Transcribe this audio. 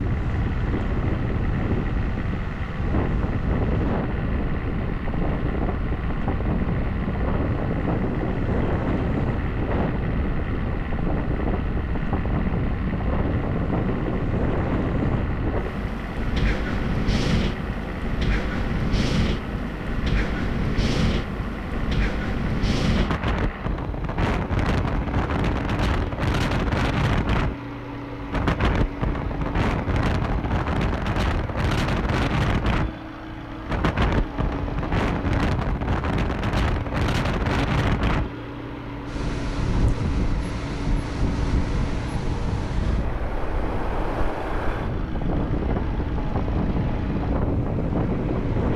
(no speech)